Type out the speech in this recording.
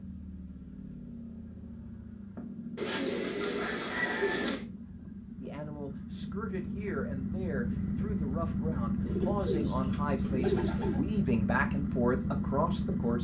The animal skirted here and there through the rough ground, pausing on high places, weaving back and forth across the course